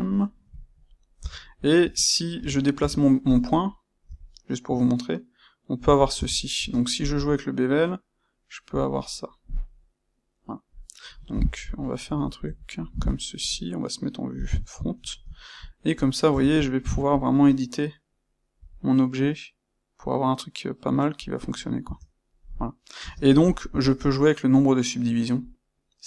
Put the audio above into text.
Et si je déplace mon point, juste pour vous montrer, on peut avoir ceci. Donc si je joue avec le bevel, je peux avoir ça. Voilà. Donc on va faire un truc comme ceci, on va se mettre en vue front, et comme ça, vous voyez, je vais pouvoir vraiment éditer mon objet pour avoir un truc pas mal qui va fonctionner, quoi. Voilà. Et donc, je peux jouer avec le nombre de subdivisions.